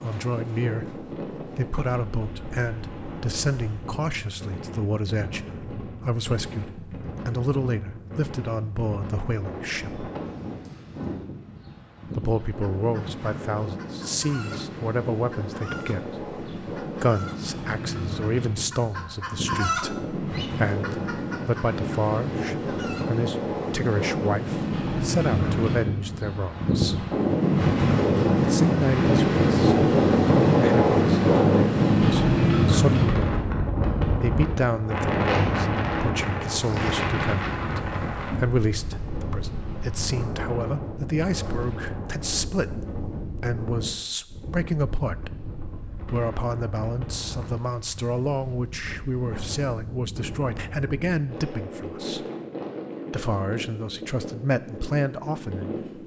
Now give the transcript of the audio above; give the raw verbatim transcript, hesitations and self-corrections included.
On drawing near, they put out a boat, and, descending cautiously to the water's edge, I was rescued, and a little later lifted on board the whaling ship. The poor people rose by thousands, seized whatever weapons they could get, guns, axes, or even stones of the street, and, led by Defarge and his Tiggerish wife, set out to avenge their wrongs. It seemed that as the heavens was suddenly broken, they beat down the thin walls and butchered the soldiers who defended it, and released the prison. It seemed, however, that the iceberg had split and was breaking apart, whereupon the balance of the monster along which we were sailing was destroyed, and it began dipping from us. Defarge and those he trusted met and planned often, and